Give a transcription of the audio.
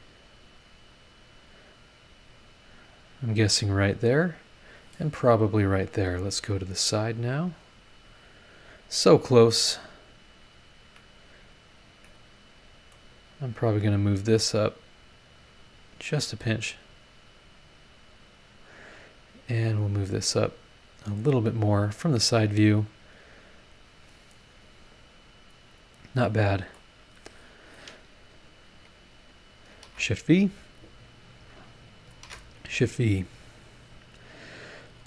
I'm guessing right there, and probably right there. Let's go to the side now. So close. I'm probably going to move this up just a pinch. And we'll move this up a little bit more from the side view. Not bad. Shift V. Shift V.